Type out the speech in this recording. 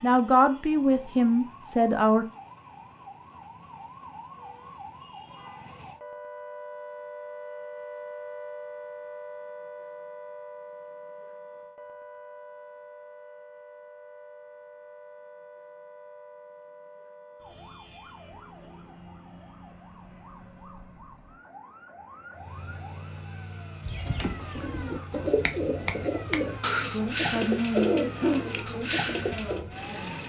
Now God be with him, said our suddenly